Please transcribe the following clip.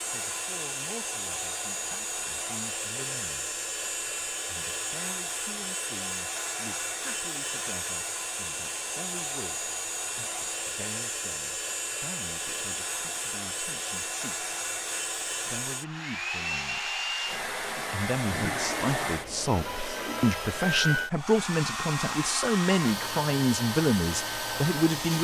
So the four water levels contract and eliminate, and the fairy king and queen live happily together in that very wood at the Gale's Day. And because the touch of our attention ceased, they were renewed for a moment. And then we heard stifled sobs. The profession had brought him into contact with so many crimes and villainies that it would have been